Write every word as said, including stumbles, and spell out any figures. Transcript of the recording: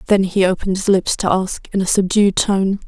Then he opened his lips to ask in a subdued tone,